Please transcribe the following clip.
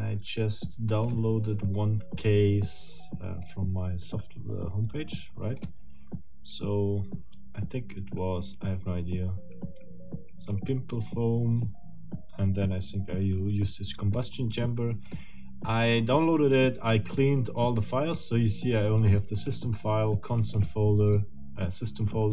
I just downloaded one case from my software homepage, right? So I think it was, I have no idea, some pimple foam, and then I think I used this combustion chamber. I downloaded it, I cleaned all the files, so you see I only have the system file, constant folder, system folder.